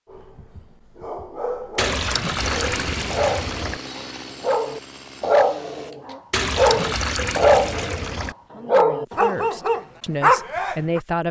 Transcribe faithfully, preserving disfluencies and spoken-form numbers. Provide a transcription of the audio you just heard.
Hungary first, and they thought